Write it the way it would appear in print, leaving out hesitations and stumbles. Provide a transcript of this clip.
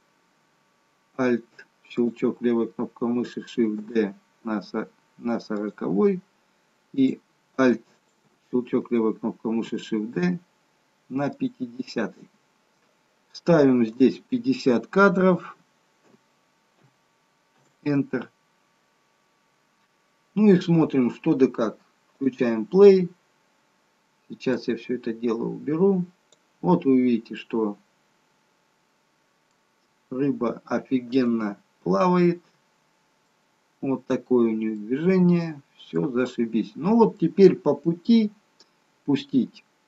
Alt, щелчок левой кнопкой мыши, Shift-D на 40 и Alt, щелчок левой кнопкой мыши, Shift-D на 50. Ставим здесь 50 кадров. Enter. Ну и смотрим, что да как. Включаем Play. Сейчас я все это дело уберу. Вот вы видите, что рыба офигенно плавает. Вот такое у нее движение. Все, зашибись. Ну вот теперь по пути пустить